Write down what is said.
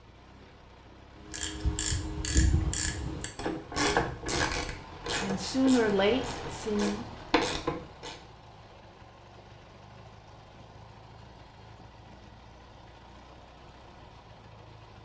And sooner or late,